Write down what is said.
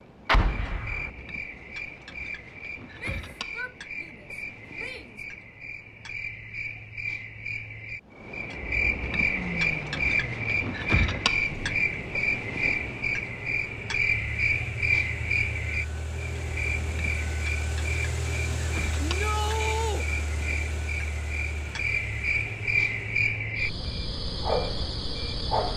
(no speech)